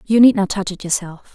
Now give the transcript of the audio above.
You need not touch it yourself.